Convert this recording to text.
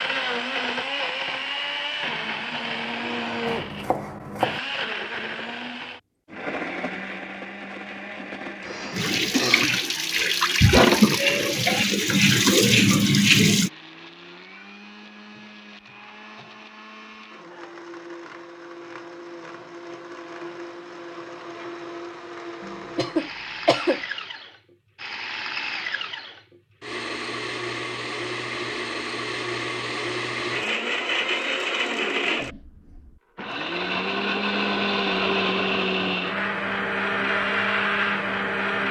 (no speech)